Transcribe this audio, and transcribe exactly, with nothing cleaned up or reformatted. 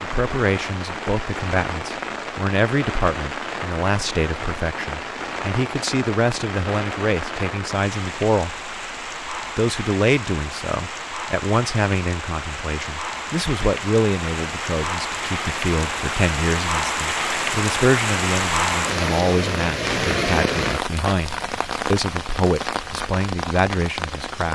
The preparations of both the combatants were in every department in the last state of perfection, and he could see the rest of the Hellenic race taking sides in the quarrel, those who delayed doing so at once having it in contemplation. This was what really enabled the Trojans to keep the field for ten years against them. The dispersion of the enemy making them always a match for the casualties left behind. This of the poet displaying the exaggeration of his craft.